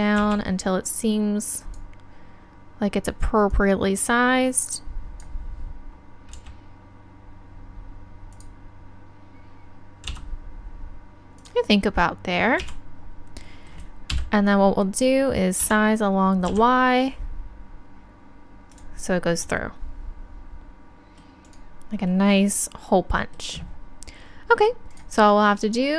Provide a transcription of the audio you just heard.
down until it seems like it's appropriately sized. I think about there. And then what we'll do is size along the Y so it goes through. Like a nice hole punch. Okay, so all we'll have to do